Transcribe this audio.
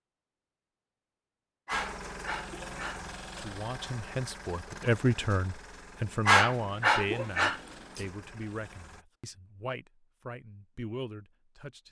To watch him henceforth at every turn, and from now on, day and night, they were to be reckoned with. White, frightened, bewildered, touched